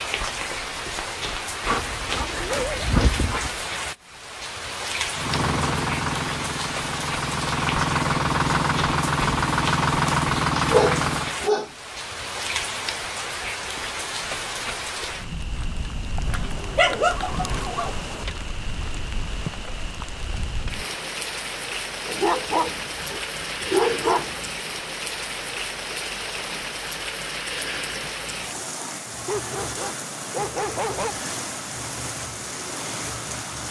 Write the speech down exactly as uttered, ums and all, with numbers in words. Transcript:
(no speech)